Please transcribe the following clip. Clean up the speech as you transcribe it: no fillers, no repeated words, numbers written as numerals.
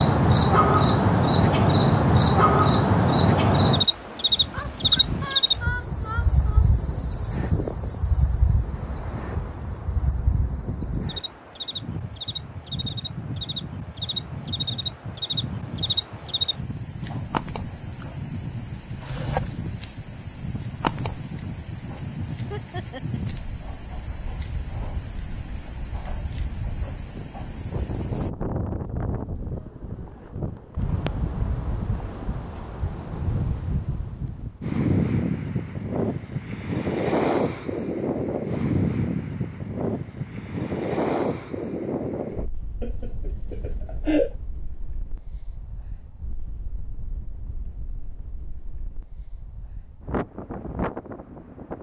(no speech)